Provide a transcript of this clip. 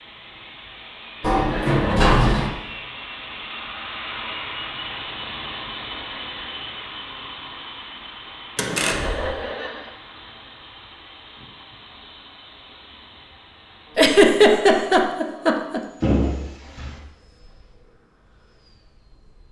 (no speech)